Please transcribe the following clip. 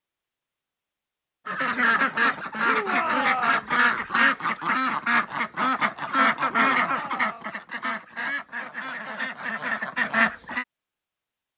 (no speech)